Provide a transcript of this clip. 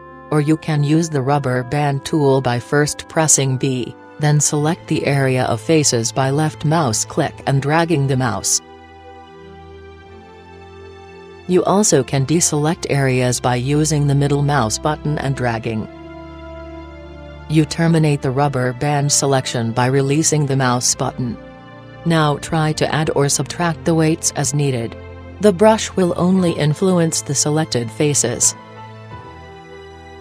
Or you can use the rubber band tool by first pressing B, then select the area of faces by left mouse click and dragging the mouse. You also can deselect areas by using the middle mouse button and dragging. You terminate the rubber band selection by releasing the mouse button. Now try to add or subtract the weights as needed. The brush will only influence the selected faces.